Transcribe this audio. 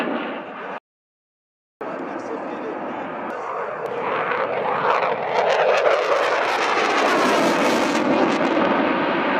(no speech)